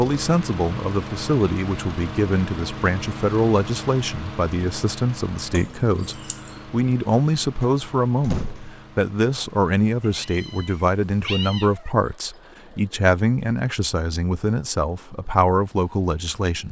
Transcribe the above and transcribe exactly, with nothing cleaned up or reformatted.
fully sensible of the facility which will be given to this branch of federal legislation by the assistance of the state codes, we need only suppose for a moment that this or any other state were divided into a number of parts, each having and exercising within itself a power of local legislation.